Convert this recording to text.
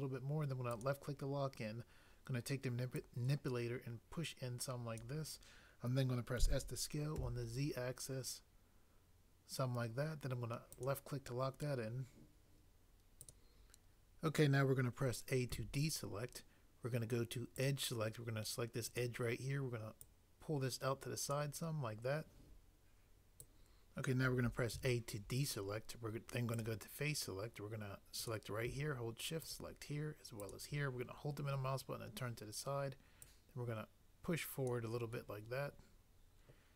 little bit more, and then when I left click the lock-in, I'm going to take the manipulator and push in some like this. I'm then going to press S to scale on the Z axis, something like that. Then I'm going to left click to lock that in. Okay, now we're going to press A to deselect. We're going to go to edge select. We're going to select this edge right here. We're going to pull this out to the side some like that. Okay, now we're going to press A to deselect. We're then going to go to face select. We're going to select right here, hold shift, select here as well as here. We're going to hold the middle mouse button and turn to the side. Then we're going to push forward a little bit like that.